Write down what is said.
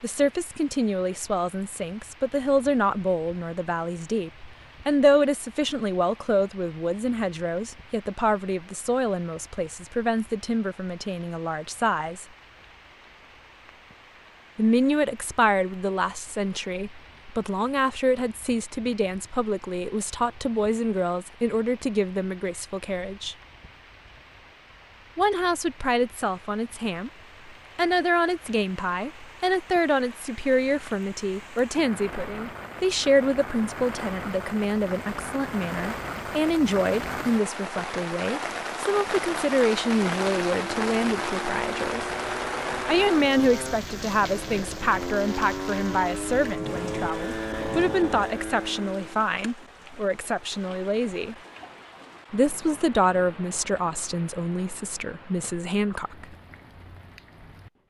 The surface continually swells and sinks, but the hills are not bold nor the valleys deep, and though it is sufficiently well clothed with woods and hedgerows, yet the poverty of the soil in most places prevents the timber from attaining a large size. The minuet expired with the last century, but long after it had ceased to be danced publicly, it was taught to boys and girls in order to give them a graceful carriage. One house would pride itself on its ham, another on its game pie, and a third on its superior furmity, or tansy pudding. They shared with the principal tenant the command of an excellent manner, and enjoyed, in this reflective way, some of the consideration usually awarded to landed proprietors. A young man who expected to have his things packed or unpacked for him by a servant when he traveled would have been thought exceptionally fine, or exceptionally lazy. This was the daughter of Mr. Austen's only sister, Mrs. Hancock.